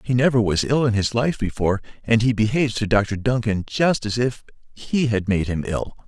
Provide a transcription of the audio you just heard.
He never was ill in his life before, and he behaves to Dr. Duncan just as if he had made him ill.